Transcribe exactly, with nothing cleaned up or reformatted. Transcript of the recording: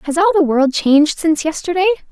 Has all the world changed since yesterday?